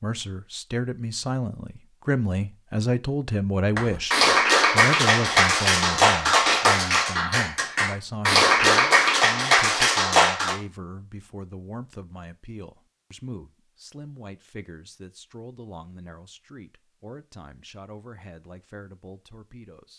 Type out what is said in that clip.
Mercer stared at me silently, grimly, as I told him what I wished. Whenever I looked inside my head, I used on him, and I saw his scientific mind waver before the warmth of my appeal. Moved, slim white figures that strolled along the narrow street, or at times shot overhead like veritable torpedoes.